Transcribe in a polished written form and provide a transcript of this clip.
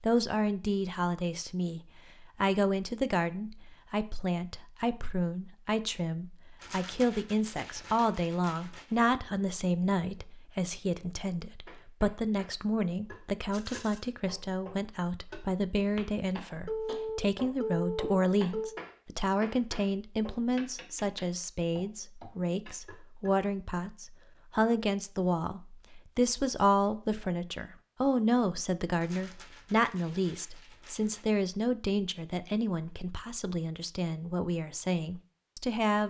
Those are indeed holidays to me. I go into the garden, I plant, I prune, I trim, I kill the insects all day long, not on the same night as he had intended, but the next morning the Count of Monte Cristo went out by the Barrier d'Enfer, taking the road to Orleans. The tower contained implements such as spades, rakes, watering pots, hung against the wall. This was all the furniture. "Oh no," said the gardener, "not in the least, since there is no danger that anyone can possibly understand what we are saying. To have